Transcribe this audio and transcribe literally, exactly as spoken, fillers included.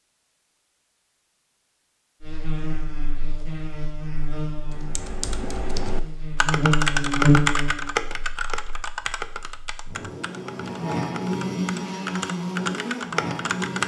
(no speech)